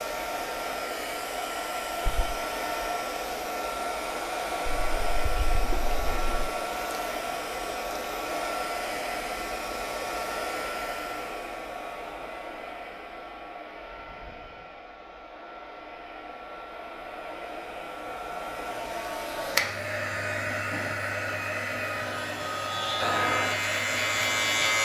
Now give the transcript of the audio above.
(no speech)